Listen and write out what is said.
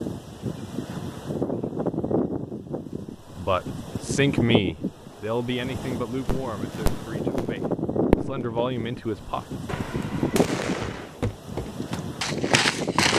But, sink me, they'll be anything but lukewarm if there's a breach of faith. Slender volume into his pocket.